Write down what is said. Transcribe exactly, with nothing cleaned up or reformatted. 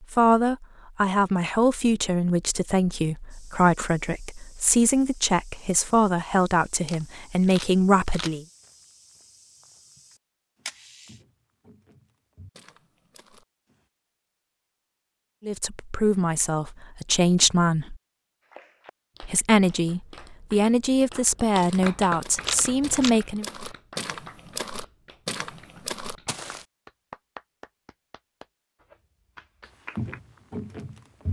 "Father, I have my whole future in which to thank you," cried Frederick, seizing the cheque his father held out to him and making rapidly. "Live to prove myself a changed man." His energy, the energy of despair, no doubt, seemed to make an